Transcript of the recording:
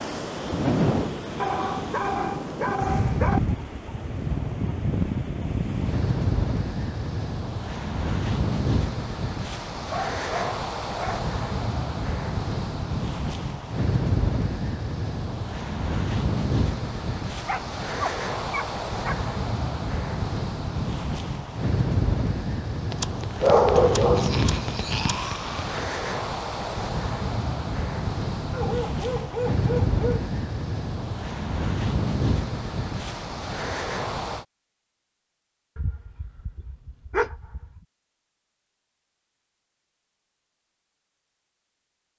(no speech)